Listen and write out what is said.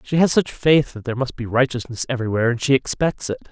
She has such faith that there must be righteousness everywhere, and she expects it.